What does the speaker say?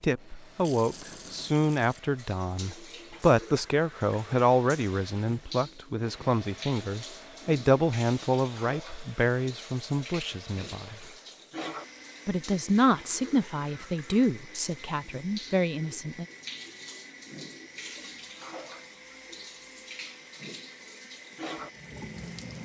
Ghip awoke soon after dawn, but the Scarecrow had already risen and plucked with his clumsy fingers a double handful of ripe berries from some bushes nearby. "But it does not signify if they do," said Catherine, very innocently.